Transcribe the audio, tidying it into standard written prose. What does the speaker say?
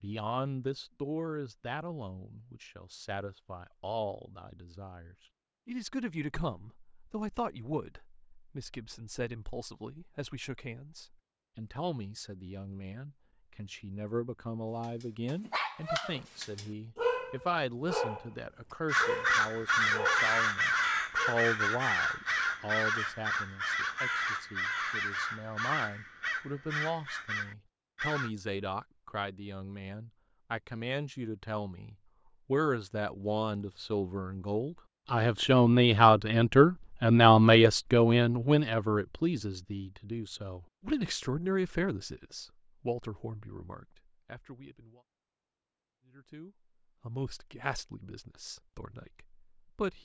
Beyond this door is that alone which shall satisfy all thy desires." "It is good of you to come, though I thought you would," Miss Gibson said impulsively, as we shook hands. "And tell me," said the young man, "can she never become alive again? And to think," said he, "if I had listened to that accursed Talisman of Solomon, called the Wise, all this happiness, this ecstasy that is now mine, would have been lost to me." "Tell me, Zadok," cried the young man, "I command you to tell me, where is that wand of silver and gold? I have shown thee how to enter, and thou mayest go in whenever it pleases thee to do so." "What an extraordinary affair this is," Walter Hornby remarked, after we had been walking for a minute or two. "A most ghastly business, Thorndyke. But